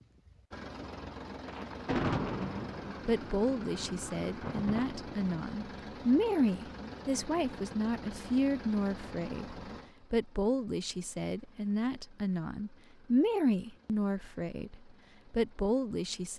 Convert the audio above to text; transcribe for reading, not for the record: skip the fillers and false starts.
But boldly she said, and that anon, Mary! His wife was not afeard nor afraid. But boldly she said, and that anon, Mary! Nor afraid. But boldly she said,